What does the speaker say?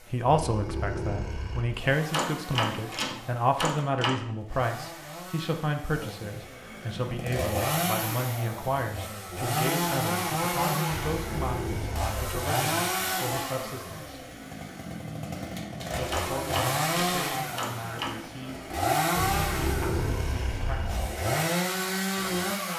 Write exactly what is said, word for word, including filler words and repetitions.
He also expects that, when he carries his goods to market and offers them at a reasonable price, he shall find purchasers, and shall be able, by the money he acquires, to engage others to supply him with those commodities which are requisite for his subsistence. Thus, the fourth law of the matter to receive